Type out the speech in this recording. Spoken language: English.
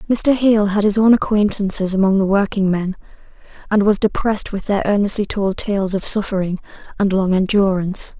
Mr. Hale had his own acquaintances among the working men, and was depressed with their earnestly told tales of suffering and long endurance.